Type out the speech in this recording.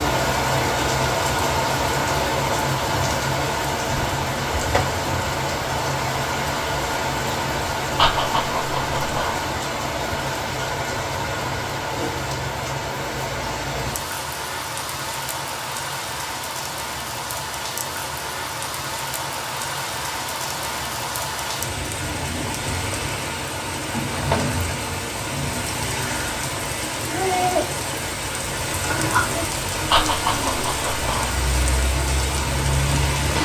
(no speech)